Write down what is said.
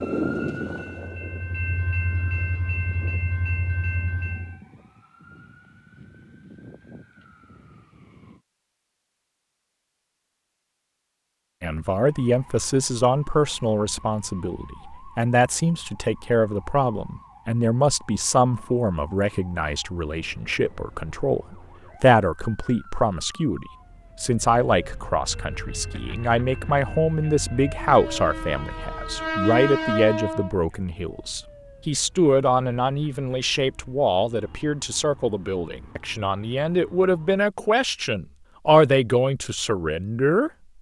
Anvar, the emphasis is on personal responsibility, and that seems to take care of the problem, and there must be some form of recognized relationship or control. That or complete promiscuity. Since I like cross-country skiing, I make my home in this big house our family has, right at the edge of the Broken Hills. He stood on an unevenly shaped wall that appeared to circle the building. On the end, it would have been a question. Are they going to surrender?